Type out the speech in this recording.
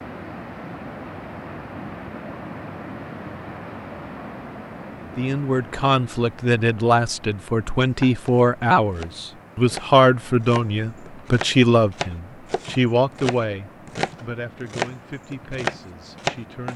The inward conflict that had lasted for 24 hours was hard for Doña, but she loved him. She walked away, but after going 50 paces, she turned